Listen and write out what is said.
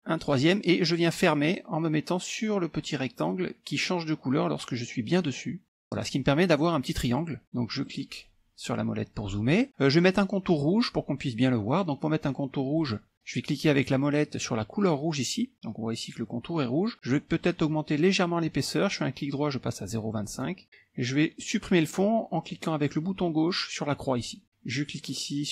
un troisième, et je viens fermer en me mettant sur le petit rectangle qui change de couleur lorsque je suis bien dessus. Voilà, ce qui me permet d'avoir un petit triangle. Donc je clique sur la molette pour zoomer. Je vais mettre un contour rouge pour qu'on puisse bien le voir. Donc pour mettre un contour rouge, je vais cliquer avec la molette sur la couleur rouge ici. Donc on voit ici que le contour est rouge. Je vais peut-être augmenter légèrement l'épaisseur. Je fais un clic droit, je passe à 0,25. Et je vais supprimer le fond en cliquant avec le bouton gauche sur la croix ici. Je clique ici